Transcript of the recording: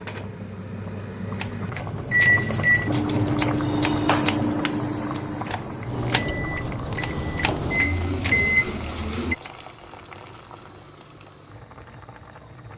(no speech)